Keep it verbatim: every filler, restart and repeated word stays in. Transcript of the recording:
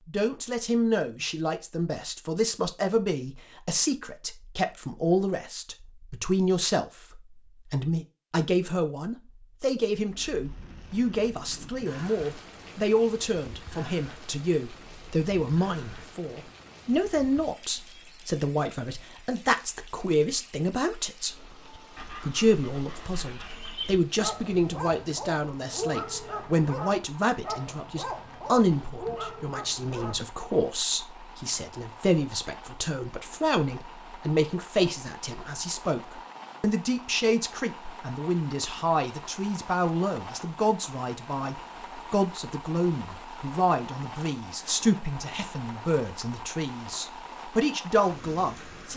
Don't let him know she likes them best, For this must ever be A secret kept from all the rest, Between yourself and me. I gave her one, they gave him two, You gave us three or more, They all returned from him to you, Though they were mine before. "No, they're not," said the White Rabbit, "And that's the queerest thing about it." The jury all looked puzzled. They were just beginning to write this down on their slates, when the White Rabbit interrupted. "Unimportant, your Majesty means, of course," he said in a very respectful tone, but frowning and making faces at him as he spoke. "When the deep shades creep and the wind is high, the trees bow low as the gods ride by, gods of the gloaming who ride on the breeze, stooping to heaven the birds and the trees. But each dull glug